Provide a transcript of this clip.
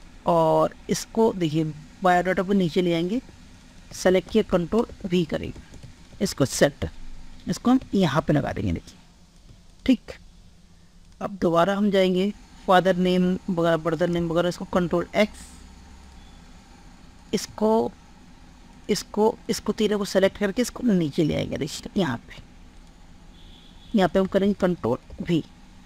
और इसको देखिए बायोडाटा पर नीचे ले आएंगे, सेलेक्ट किया, कंट्रोल V करेंगे, इसको सेट, इसको हम यहाँ पे लगा देंगे देखिए। ठीक, अब दोबारा हम जाएंगे फादर नेम वगैरह, ब्रदर नेम वगैरह, इसको कंट्रोल X, इसको तीनों को सेलेक्ट करके इसको नीचे ले आएंगे देखिए यहाँ पे हम करेंगे कंट्रोल V।